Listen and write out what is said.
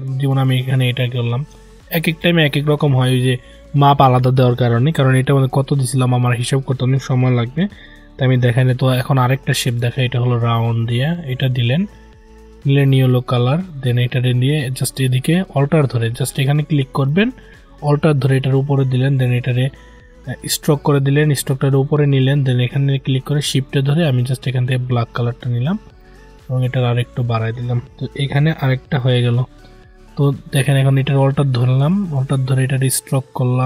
যেমন আমি এখানে এটা করলাম, এক এক টাইমে এক এক রকম হয়, ওই যে মাপ আলাদা দেওয়ার কারণে। কারণ এটা মানে কত দিছিলাম আমার হিসাব করতে অনেক সময় লাগবে, তাই আমি দেখাইনি। তো এখন আরেকটা শেপ দেখাই, এটা হলো রাউন্ড দিয়ে, এটা দিলেন ইয়েলো কালার, দেন এটা দিয়ে জাস্ট এদিকে অল্টার ধরে জাস্ট এখানে ক্লিক করবেন, অল্টার ধরে এটার উপরে দিলেন, দেন এটারে স্ট্রোক করে দিলেন, স্ট্রোকটার উপরে নিলেন, দেন এখানে ক্লিক করে শিফটে ধরে আমি জাস্ট এখান থেকে ব্ল্যাক কালারটা নিলাম এবং এটার আরেকটু বাড়াই দিলাম। তো এখানে আরেকটা হয়ে গেল। তো দেখেন এখন এটার অল্টার ধরলাম, অল্টার ধরে এটার স্ট্রোক করলাম।